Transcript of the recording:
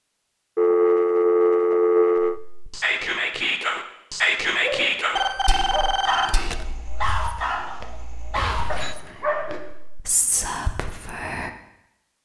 Subver.